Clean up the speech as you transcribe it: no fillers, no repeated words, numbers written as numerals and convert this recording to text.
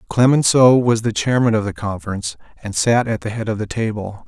Clemenceau was the chairman of the conference and sat at the head of the table.